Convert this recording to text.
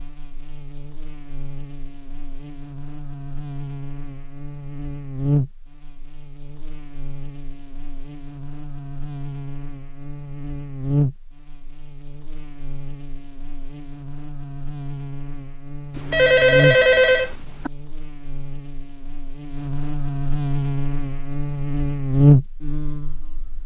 (no speech)